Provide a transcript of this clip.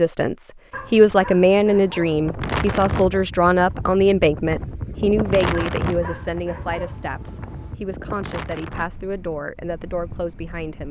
distance. He was like a man in a dream. He saw soldiers drawn up on the embankment. He knew vaguely that he was ascending a flight of steps. He was conscious that he passed through a door and that the door closed behind him.